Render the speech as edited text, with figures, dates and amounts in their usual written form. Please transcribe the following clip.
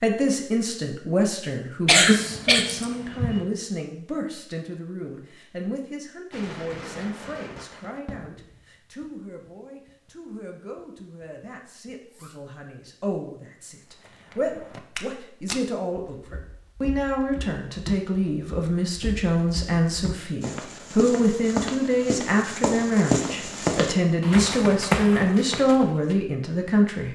At this instant, Western, who had stood some time listening, burst into the room, and with his hunting voice and phrase cried out, "To her, boy, to her, go to her, that's it, little honeys, oh, that's it. Well, what, is it all over?" We now return to take leave of Mr. Jones and Sophia, who within 2 days after their marriage attended Mr. Western and Mr. Allworthy into the country.